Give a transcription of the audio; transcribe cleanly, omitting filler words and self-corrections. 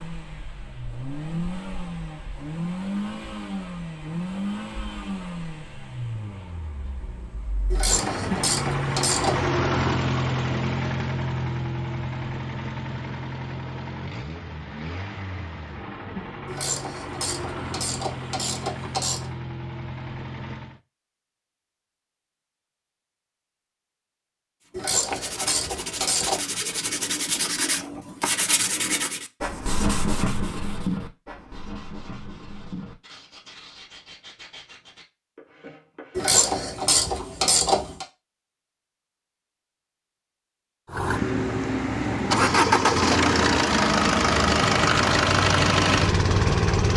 (no speech)